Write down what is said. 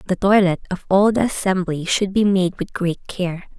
The toilet of all the assembly should be made with great care.